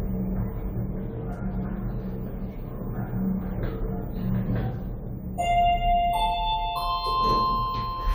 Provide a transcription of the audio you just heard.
(no speech)